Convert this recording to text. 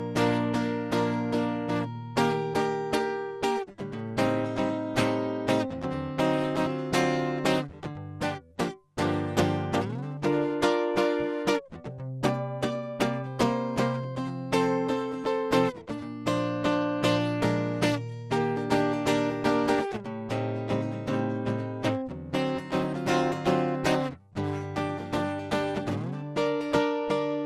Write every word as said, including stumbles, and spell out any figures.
(no speech)